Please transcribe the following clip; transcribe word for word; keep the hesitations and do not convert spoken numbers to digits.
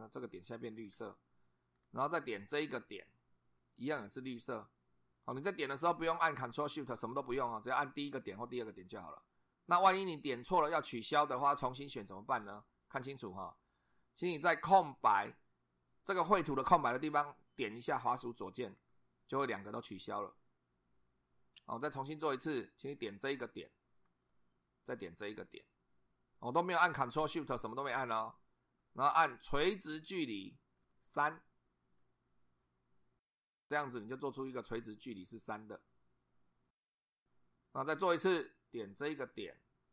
那这个点现在变绿色，然后再点这一个点，一样也是绿色。好，你在点的时候不用按 Ctrl Shift 什么都不用啊，只要按第一个点或第二个点就好了。那万一你点错了要取消的话，重新选怎么办呢？看清楚哈，请你在空白这个绘图的空白的地方点一下滑鼠左键，就会两个都取消了。好，再重新做一次，请你点这一个点，再点这一个点，我都没有按 Ctrl Shift 什么都没按哦，然后按垂直距离三，这样子你就做出一个垂直距离是三的。然后再做一次，点这一个点，